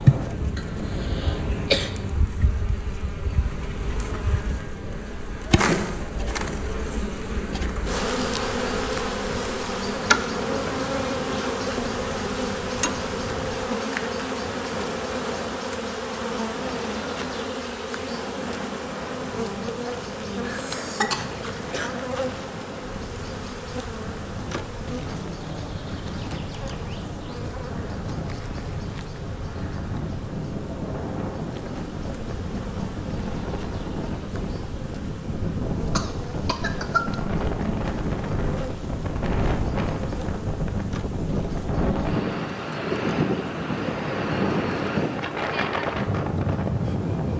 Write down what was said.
(no speech)